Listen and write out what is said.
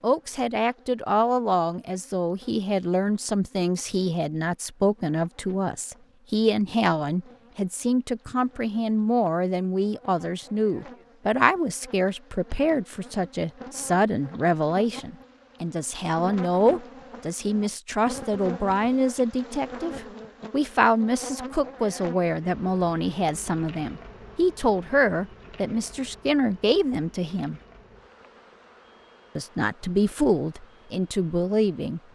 Oakes had acted all along as though he had learned some things he had not spoken of to us. He and Helen had seemed to comprehend more than we others knew, but I was scarce prepared for such a sudden revelation. And does Helen know? Does he mistrust that O'Brien is a detective? We found Mrs. Cook was aware that Maloney had some of them. He told her that Mr. Skinner gave them to him. Was not to be fooled into believing